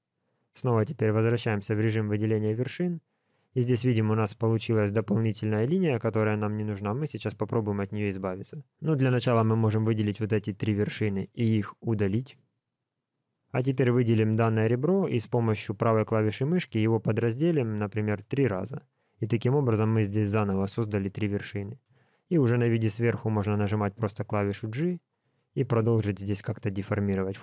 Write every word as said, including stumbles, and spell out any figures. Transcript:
Снова теперь возвращаемся в режим выделения вершин. И здесь, видим, у нас получилась дополнительная линия, которая нам не нужна. Мы сейчас попробуем от нее избавиться. Но для начала мы можем выделить вот эти три вершины и их удалить. А теперь выделим данное ребро и с помощью правой клавиши мышки его подразделим, например, три раза. И таким образом мы здесь заново создали три вершины. И уже на виде сверху можно нажимать просто клавишу G и продолжить здесь как-то деформировать